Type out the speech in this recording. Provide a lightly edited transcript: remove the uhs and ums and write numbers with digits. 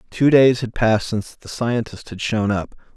2 days had passed since the scientist had shown up,